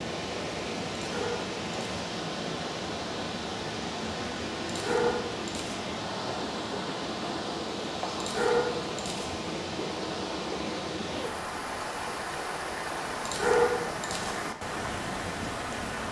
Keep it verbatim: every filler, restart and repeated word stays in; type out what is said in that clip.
(no speech)